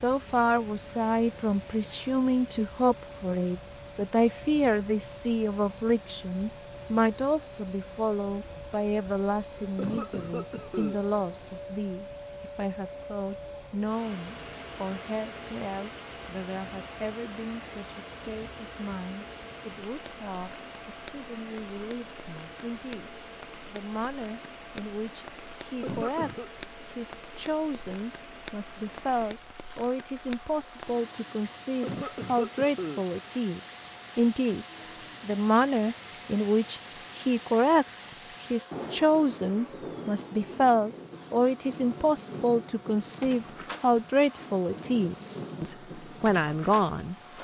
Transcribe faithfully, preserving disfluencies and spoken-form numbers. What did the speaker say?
So far was I from presuming to hope for it, but I feared this sea of affliction might also be followed by everlasting misery in the loss of thee, if I had thought, known, or heard tell, that there had ever been such a state as mine. It would have exceedingly relieved me. Indeed, the manner in which He corrects His chosen must be felt, or it is impossible to conceive how dreadful it is. Indeed, the manner in which He corrects His chosen must be felt, or it is impossible to conceive how dreadful it is. When I am gone,